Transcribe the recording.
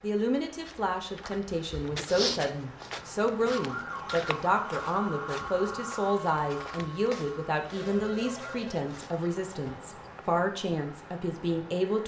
The illuminative flash of temptation was so sudden, so brilliant, that the doctor onlooker closed his soul's eyes and yielded without even the least pretense of resistance. Far chance of his being able to